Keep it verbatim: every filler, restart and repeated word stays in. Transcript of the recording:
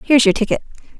Here's your ticket.